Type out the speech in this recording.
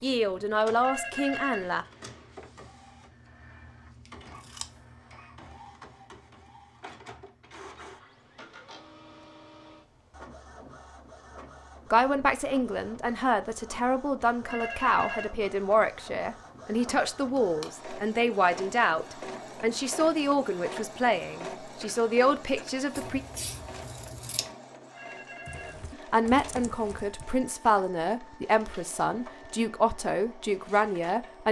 Yield, and I will ask King Anla. Guy went back to England and heard that a terrible dun-coloured cow had appeared in Warwickshire, and he touched the walls, and they widened out, and she saw the organ which was playing. She saw the old pictures of the and met and conquered Prince Valinor, the Emperor's son, Duke Otto, Duke Ranier, and